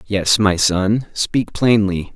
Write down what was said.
Yes, my son, speak plainly.